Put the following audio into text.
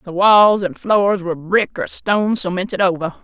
The walls and floors were brick or stone cemented over.